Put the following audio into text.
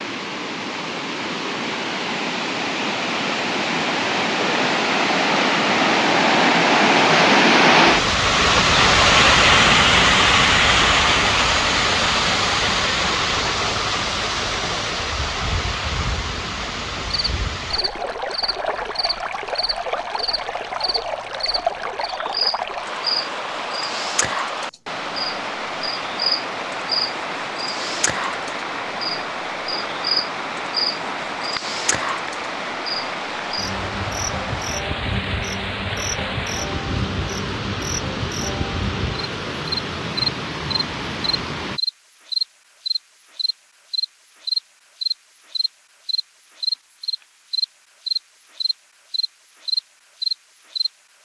(no speech)